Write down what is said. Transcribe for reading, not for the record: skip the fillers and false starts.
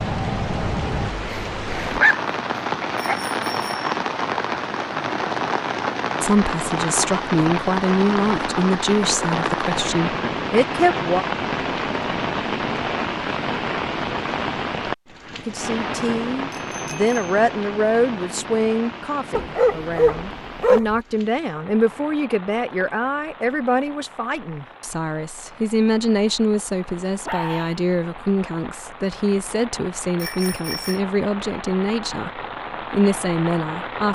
Some passages struck me in quite a new light on the Jewish side of the question. It kept what? You could see tea, then a rut in the road would swing coffee around. I knocked him down, and before you could bat your eye, everybody was fighting. Cyrus, whose imagination was so possessed by the idea of a quincunx that he is said to have seen a quincunx in every object in nature. In the same manner,